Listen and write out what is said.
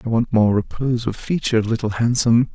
I want more repose of feature, little handsome.